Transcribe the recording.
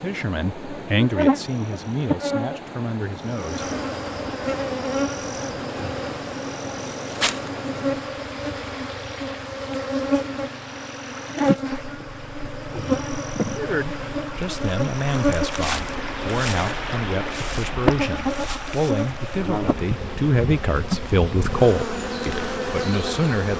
The fisherman, angry at seeing his meal snatched from under his nose, just then a man passed by, worn out and wet with perspiration, pulling with difficulty 2 heavy carts filled with coal. But no sooner had